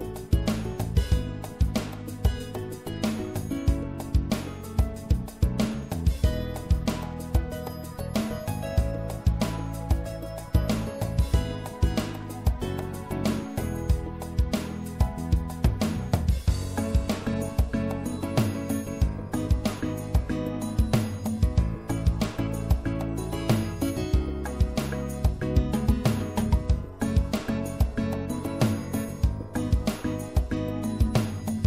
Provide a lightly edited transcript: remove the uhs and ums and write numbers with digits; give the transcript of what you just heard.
(no speech)